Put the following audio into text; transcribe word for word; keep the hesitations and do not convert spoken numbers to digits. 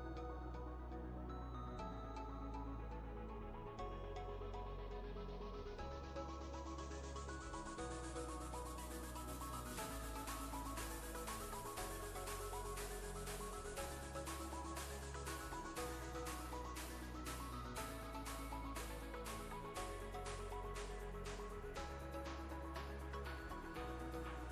(no speech)